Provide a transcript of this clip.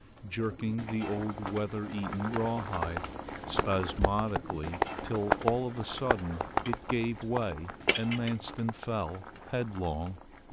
jerking the old weather eaten rawhide spasmodically till all of a sudden it gave way and Manstin fell headlong into